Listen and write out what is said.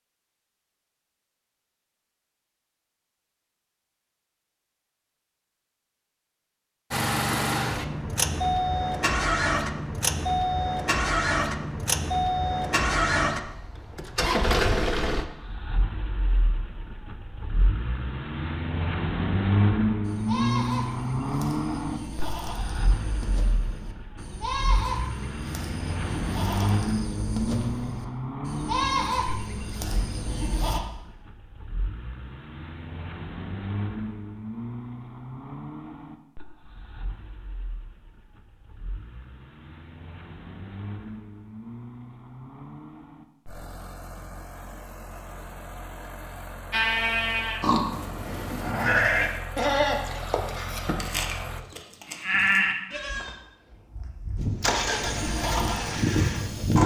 (no speech)